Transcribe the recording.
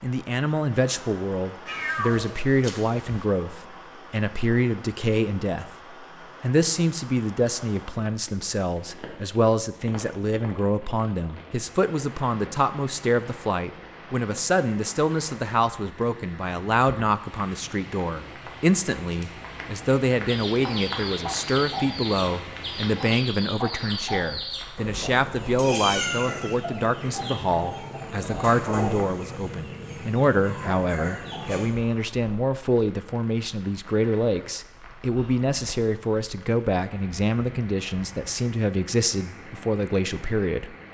In the animal and vegetable world, there is a period of life and growth, and a period of decay and death. And this seems to be the destiny of planets themselves, as well as the things that live and grow upon them. His foot was upon the topmost stair of the flight, when of a sudden the stillness of the house was broken by a loud knock upon the street door. Instantly, as though they had been awaiting it, there was a stir of feet below, and the bang of an overturned chair. Then a shaft of yellow light fell athwart the darkness of the hall as the guard-room door was opened. In order, however, that we may understand more fully the formation of these greater lakes, it will be necessary for us to go back and examine the conditions that seem to have existed before the glacial period.